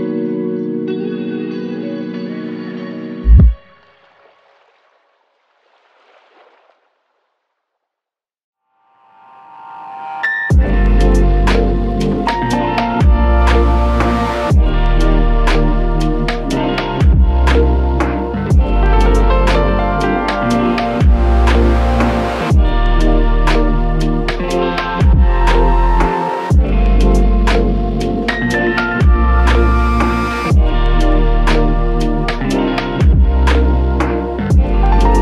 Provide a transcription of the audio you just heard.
(no speech)